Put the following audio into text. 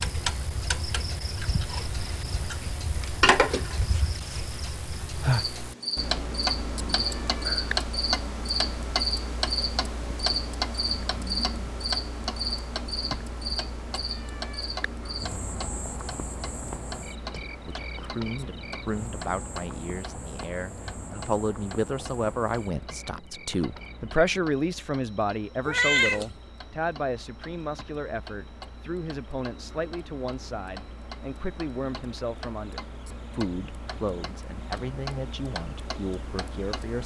Crooned about my ears in the air, and followed me whithersoever I went, stopped too. The pressure released from his body ever so little, Tad by a supreme muscular effort, threw his opponent slightly to one side, and quickly wormed himself from under. Food, clothes, and everything that you want, fuel for here for yourself.